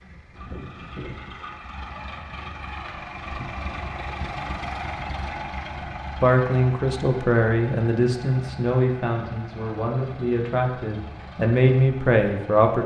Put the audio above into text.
Sparkling crystal prairie and the distant snowy fountains were wonderfully attractive and made me pray for opportunity